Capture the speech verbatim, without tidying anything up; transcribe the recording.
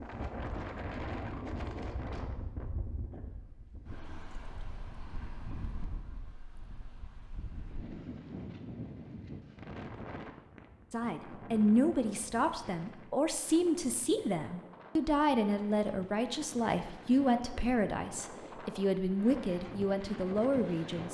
Died, and nobody stopped them or seemed to see them. If you died and had led a righteous life, you went to paradise. If you had been wicked, you went to the lower regions.